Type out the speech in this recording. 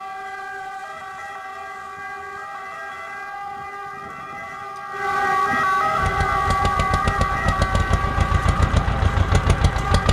(no speech)